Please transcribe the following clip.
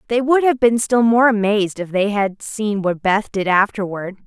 They would have been still more amazed if they had seen what Beth did afterward.